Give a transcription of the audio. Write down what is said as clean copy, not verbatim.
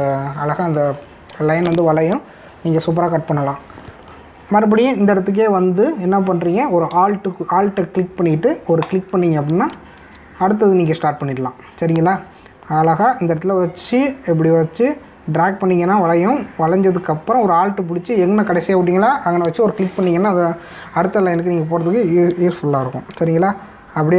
அழகாக அந்த லைன் வந்து வளையும், நீங்கள் சூப்பராக கட் பண்ணலாம். மறுபடியும் இந்த இடத்துக்கே வந்து என்ன பண்ணுறீங்க, ஒரு ஆல்ட்டை கிளிக் பண்ணிவிட்டு ஒரு கிளிக் பண்ணிங்க அப்படின்னா அடுத்தது நீங்கள் ஸ்டார்ட் பண்ணிடலாம். சரிங்களா? அழகாக இந்த இடத்துல வச்சு இப்படி வச்சு ட்ராக் பண்ணிங்கன்னா வளையும். வளைஞ்சதுக்கப்புறம் ஒரு ஆல்ட்டு பிடிச்சி எங்கே கடைசியாக விட்டிங்களா அங்கே வச்சு ஒரு கிளிக் பண்ணிங்கன்னா அது அடுத்த லைனுக்கு நீங்கள் போகிறதுக்கு யூஸ்ஃபுல்லாக இருக்கும். சரிங்களா? அப்படியே